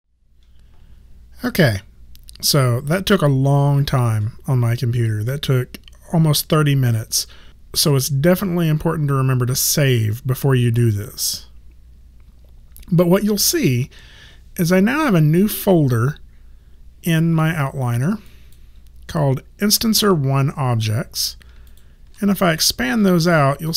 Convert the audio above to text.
Okay, so that took a long time on my computer. That took almost 30 minutes. So it's definitely important to remember to save before you do this. But what you'll see is I now have a new folder in my outliner called Instancer 1 Objects. And if I expand those out, you'll